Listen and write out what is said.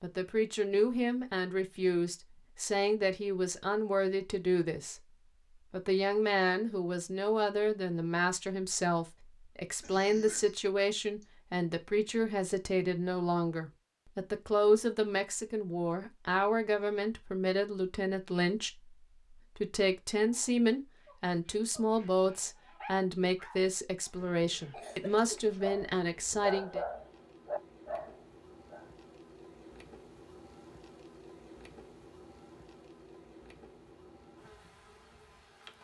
But the preacher knew him and refused, saying that he was unworthy to do this. But the young man, who was no other than the master himself, explained the situation, and the preacher hesitated no longer. At the close of the Mexican War, our government permitted Lieutenant Lynch to take 10 seamen and 2 small boats and make this exploration. It must have been an exciting day.